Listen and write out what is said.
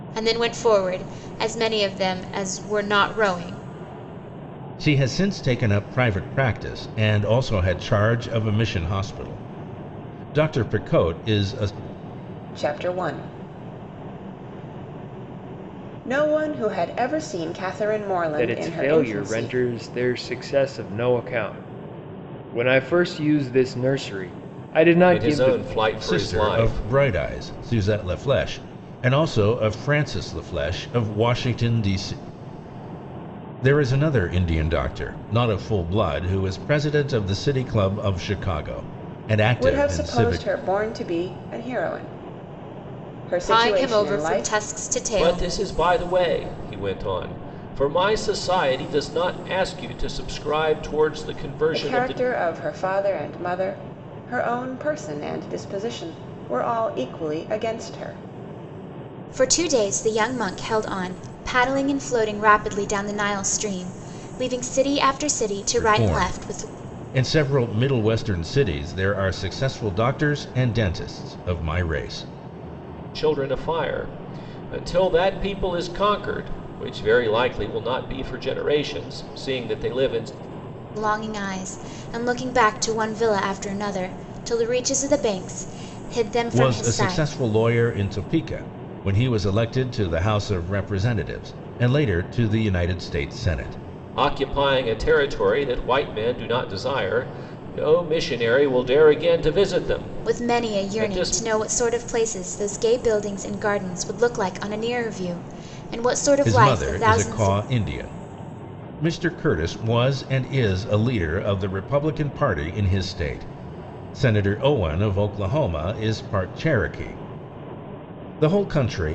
and then went forward, as many of them as were not rowing. She has since taken up private practice and also had charge of a mission hospital. Dr. Picotte is a... Chapter 1. No one who had ever seen Catherine Morland in her infancy... That its failure renders their success of no account. When I first used this nursery, I did not give the flight for his life of Bright Eyes, Suzette LaFlèche, and also of Francis LaFlèche of Washington, D.C. There is another Indian doctor, not of full blood, who is president of the City Club of Chicago and active in civic... Would have supposed her born to be an heroine. Her situation him over in life... from tusks to tail. But this is by the way, he went on. For my society does not ask you to subscribe towards the conversion of the character of her father and mother, her own person and disposition, were all equally against her. For 2 days the young monk held on, paddling and floating rapidly down the Nile stream, leaving city after city to right and left with... In several Middle Western cities there are successful doctors and dentists of my race. Children of fire. Until that people is conquered, which very likely will not be for generations, seeing that they live in... Longing eyes, and looking back to one villa after another, till the reaches of the banks hid them from his sight. Was a successful lawyer in Topeka when he was elected to the House of Representatives, and later to the United States Senate. Occupying a territory that white men do not desire, no missionary will dare again to visit them. With many a yearning to know what sort of places those gay buildings and gardens would look like on a nearer view, and what sort of life the thousands... His mother is a Kaw Indian. Mr. Curtis was and is a leader of the Republican Party in his state. Senator Owen of Oklahoma is part Cherokee. The whole country